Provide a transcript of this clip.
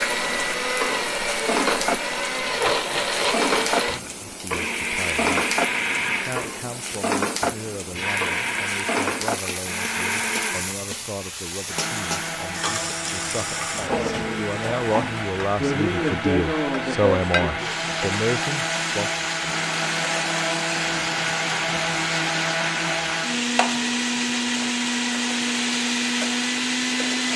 Now it comes from the interior of the line, and we have rubber lanes on the other side of the rubber trees on the side. You are now writing your last letter for deal. So am I. For Merton, Fox.